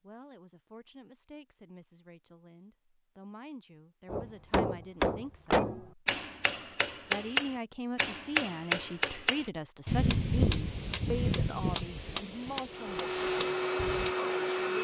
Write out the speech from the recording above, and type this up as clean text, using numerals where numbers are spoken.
"Well, it was a fortunate mistake," said Mrs. Rachel Lynde. "Though, mind you, there was a time I didn't think so. That evening I came up to see Anne, and she treated us to such a scene. Bathe in Audie.